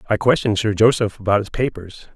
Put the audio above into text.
I questioned Sir Joseph about his papers.